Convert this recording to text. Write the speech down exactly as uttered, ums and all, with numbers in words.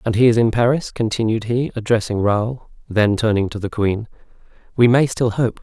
"And he is in Paris?" continued he, addressing Raoul, then turning to the queen. "We may still hope,"